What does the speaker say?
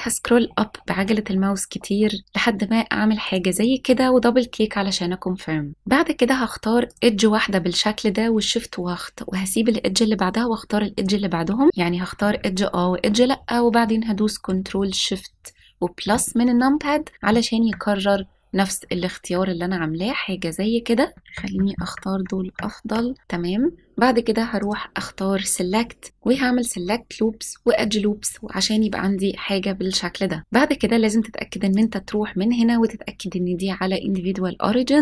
هسكرول اب بعجلة الماوس كتير لحد ما اعمل حاجة زي كده ودبل كليك علشان اكونفيرم. بعد كده هختار ايدج واحدة بالشكل ده والشيفت واخت، وهسيب الايدج اللي بعدها واختار الايدج اللي بعدهم، يعني هختار ايدج وايدج لا، وبعدين هدوس كنترول شيفت وبلس من النمباد علشان يكرر نفس الاختيار اللي انا عاملاه، حاجة زي كده. خليني اختار دول افضل. تمام. بعد كده هروح اختار select وهعمل select loops وedge loops وعشان يبقى عندي حاجة بالشكل ده. بعد كده لازم تتأكد ان انت تروح من هنا وتتأكد ان دي على individual origin